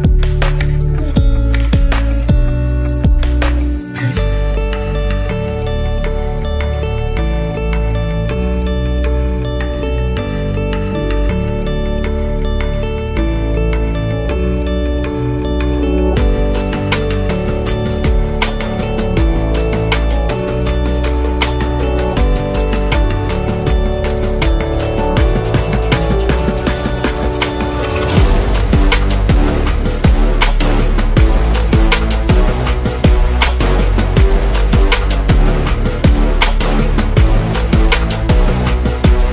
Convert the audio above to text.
(no speech)